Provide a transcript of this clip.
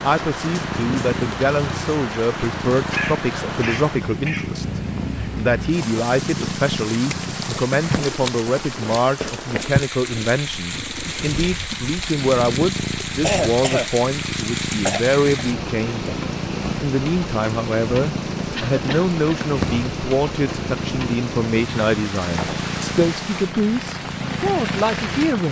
I perceive too that the gallant soldier preferred topics of philosophical interest, and that he delighted especially in commenting upon the rapid march of mechanical invention. Indeed, lead him where I would, this was a point to which he invariably came back. In the meantime, however, I had no notion of being thwarted touching the information I desired. Spell speaker, please. Yeah, I'd like to hear